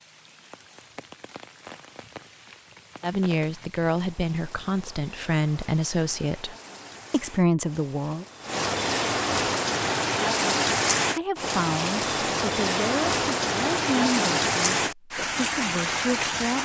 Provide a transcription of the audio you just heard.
7 years, the girl had been her constant friend and associate. Experience of the world. I have found that the rarest of all human virtues is the virtue of strategy.